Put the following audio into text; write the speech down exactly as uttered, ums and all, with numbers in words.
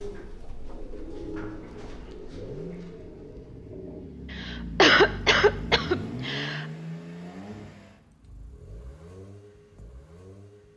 (no speech)